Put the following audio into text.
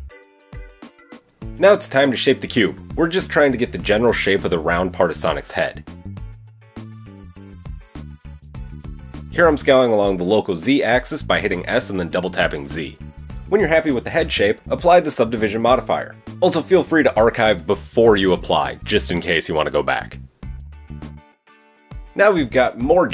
Now it's time to shape the cube. We're just trying to get the general shape of the round part of Sonic's head. Here I'm scaling along the local Z axis by hitting S and then double tapping Z. When you're happy with the head shape, apply the subdivision modifier. Also feel free to archive before you apply, just in case you want to go back. Now we've got more